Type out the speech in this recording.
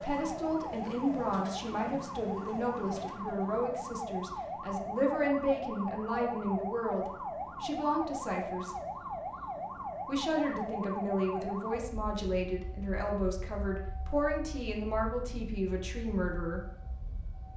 Pedestaled and in bronze, she might have stood with the noblest of her heroic sisters as liver and bacon enlivening the world. She belonged to Cypher's. We shuddered to think of Millie with her voice modulated and her elbows covered, pouring tea in the marble teepee of a tree murderer.